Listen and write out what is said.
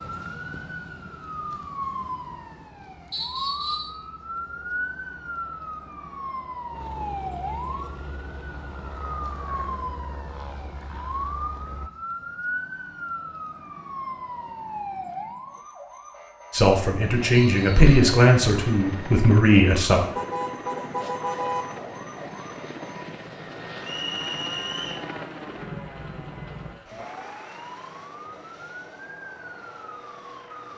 From interchanging a piteous glance or two with Marie at supper.